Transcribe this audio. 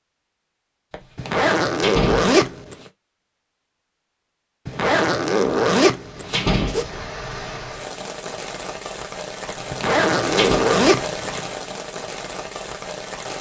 (no speech)